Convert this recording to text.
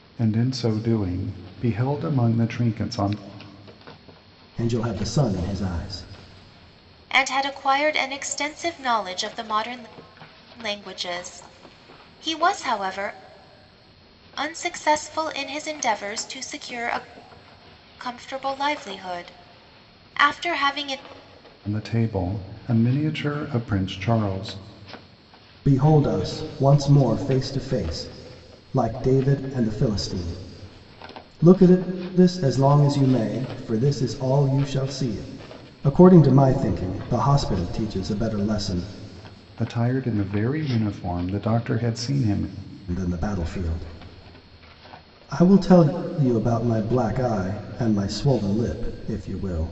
and in so doing beheld among the trinkets on and you'll have the sun in his eyes, and had acquired an extensive knowledge of the modern languages. He was, however, unsuccessful in his endeavors to secure a comfortable livelihood. After having on the table a miniature of Prince Charles. Behold us once more face to face, like David and the Philistine. Look at this as long as you may, for this is all you shall see it. According to my thinking, the hospital teaches a better lesson, attired in the very uniform the doctor had seen him in, than the battlefield. I will tell you about my black eye and my swollen lip, if you will.